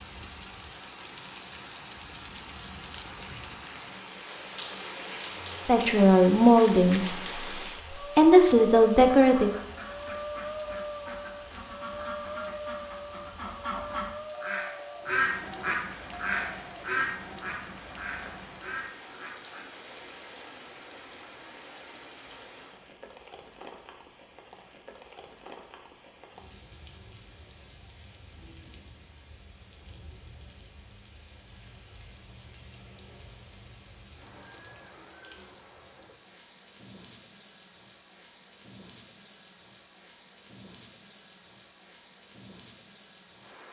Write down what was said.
Textural moldings, and these little decorative